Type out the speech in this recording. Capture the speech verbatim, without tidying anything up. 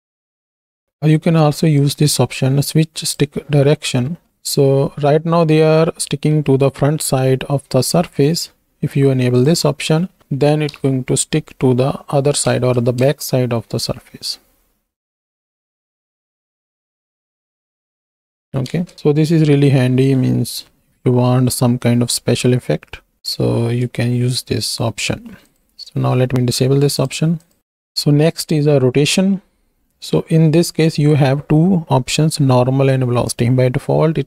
You can also use this option, switch stick direction. So right now they are sticking to the front side of the surface. If you enable this option, then it's going to stick to the other side or the back side of the surface. Okay, so this is really handy, means you want some kind of special effect, so you can use this option. So now let me disable this option. So next is a rotation. So in this case you have two options, normal and velocity. By default it